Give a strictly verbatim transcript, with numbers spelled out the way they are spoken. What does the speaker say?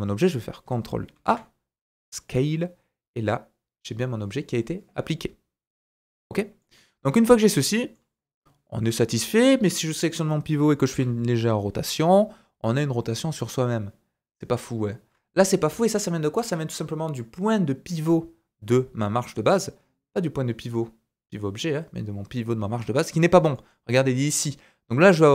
mon objet, je vais faire contrôle A, scale, et là, j'ai bien mon objet qui a été appliqué. Ok? Donc une fois que j'ai ceci, on est satisfait, mais si je sélectionne mon pivot et que je fais une légère rotation, on a une rotation sur soi-même. C'est pas fou, ouais. Là, c'est pas fou, et ça, ça vient de quoi? Ça vient tout simplement du point de pivot de ma marche de base, pas du point de pivot, pivot objet, hein, mais de mon pivot de ma marche de base, qui n'est pas bon. Regardez ici. Donc là, je vais avoir